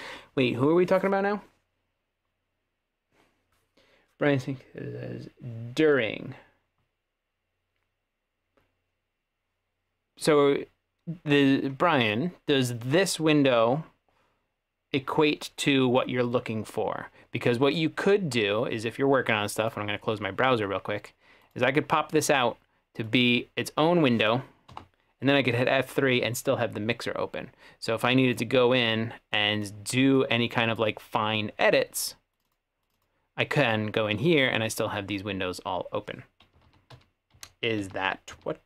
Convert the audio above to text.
Wait, who are we talking about now? Brian says during. So Brian, does this window equate to what you're looking for? Because what you could do is, if you're working on stuff, and I'm going to close my browser real quick, is I could pop this out to be its own window, and then I could hit F3 and still have the mixer open. So if I needed to go in and do any kind of like fine edits, I can go in here and I still have these windows all open. Is that what